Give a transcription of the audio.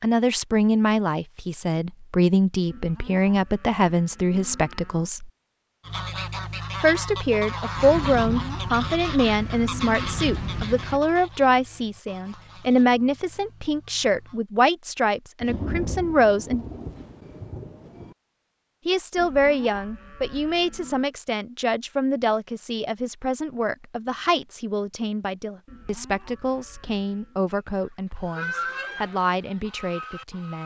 Another spring in my life, he said, breathing deep and peering up at the heavens through his spectacles. First appeared a full-grown, confident man in a smart suit of the color of dry sea sand, in a magnificent pink shirt with white stripes and a crimson rose. He is still very young, but you may to some extent judge from the delicacy of his present work of the heights he will attain by diligence. His spectacles, cane, overcoat, and poems had lied and betrayed 15 men.